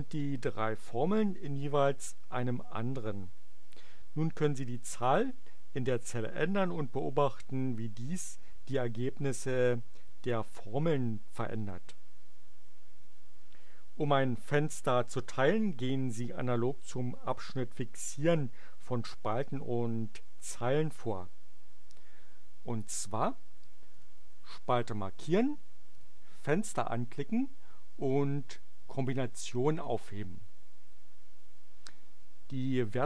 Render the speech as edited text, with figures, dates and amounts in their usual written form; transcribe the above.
die 3 Formeln in jeweils einem anderen. Nun können Sie die Zahl in der Zelle ändern und beobachten, wie dies die Ergebnisse der Formeln verändert. Um ein Fenster zu teilen, gehen Sie analog zum Abschnitt Fixieren von Spalten und Zeilen vor. Und zwar Spalte markieren, Fenster anklicken und Kombination aufheben. Die